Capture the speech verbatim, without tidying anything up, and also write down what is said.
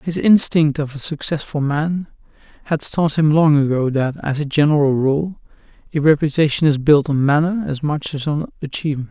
His instinct of a successful man had taught him long ago that, as a general rule, a reputation is built on manner as much as on achievement.